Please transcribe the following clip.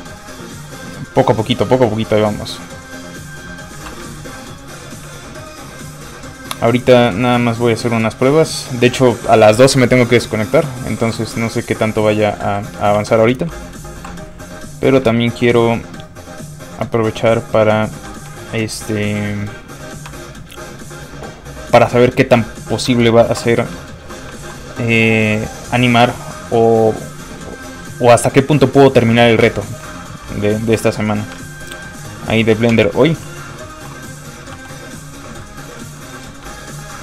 Poco a poquito, ahí vamos. Ahorita nada más voy a hacer unas pruebas. De hecho, a las 12 me tengo que desconectar. Entonces no sé qué tanto vaya a avanzar ahorita. Pero también quiero aprovechar para saber qué tan posible va a ser animar o hasta qué punto puedo terminar el reto de esta semana ahí de Blender hoy.